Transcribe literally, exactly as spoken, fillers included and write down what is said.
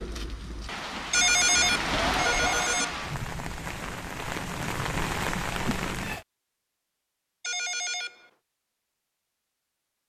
(no speech)